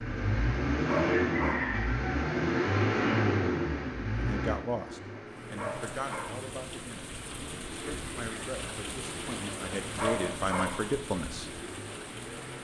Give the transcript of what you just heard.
And it got lost. And I forgot all about the game. My regret for the disappointment I had created by my forgetfulness.